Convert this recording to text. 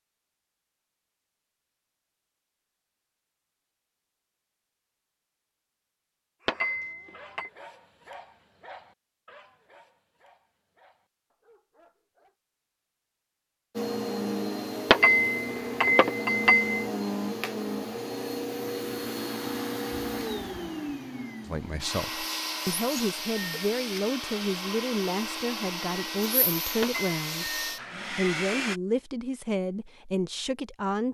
Like myself. He held his head very low till his little master had got it over and turned it round. And then he lifted his head and shook it on